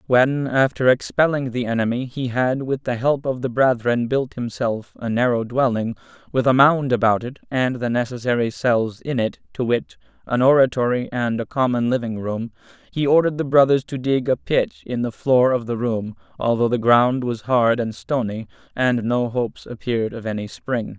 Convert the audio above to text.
When, after expelling the enemy, he had, with the help of the brethren, built himself a narrow dwelling, with a mound about it, and the necessary cells in it, to wit, an oratory and a common living room, he ordered the brothers to dig a pit in the floor of the room, although the ground was hard and stony, and no hopes appeared of any spring.